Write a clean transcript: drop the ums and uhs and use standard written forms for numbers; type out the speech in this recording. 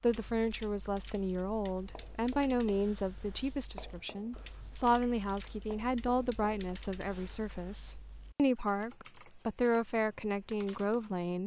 Though the furniture was less than a year old, and by no means of the cheapest description, slovenly housekeeping had dulled the brightness of every surface. Chimney Park, a thoroughfare connecting Grove Lane